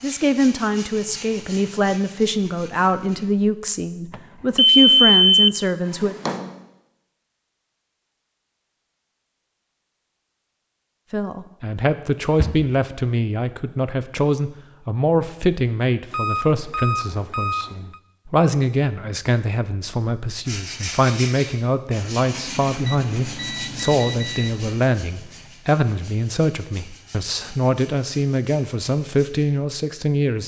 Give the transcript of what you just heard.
This gave him time to escape, and he fled in the fishing boat out into the Euxine with a few friends and servants who had Phil. And had the choice been left to me, I could not have chosen a more fitting mate for the first princess of Volsung. Rising again, I scanned the heavens for my pursuers, and finally making out their lights far behind me, saw that they were landing, evidently in search of me. Nor did I see Miguel for some 15 or 16 years.